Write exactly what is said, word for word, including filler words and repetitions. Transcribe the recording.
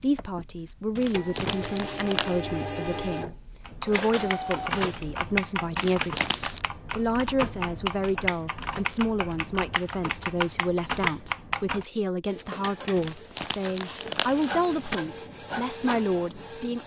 These parties were really with the consent and encouragement of the king, to avoid the responsibility of not inviting everyone. The larger affairs were very dull, and smaller ones might give offence to those who were left out, with his heel against the hard floor, saying, "I will dull the point, lest my lord, being